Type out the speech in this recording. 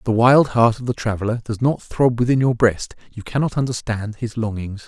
The wild heart of the traveller does not throb within your breast. You cannot understand his longings.